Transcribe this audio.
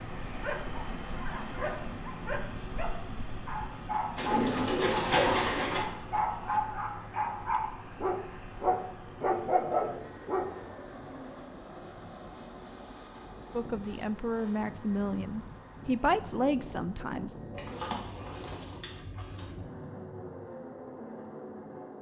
Book of the Emperor Maximilian. He bites legs sometimes.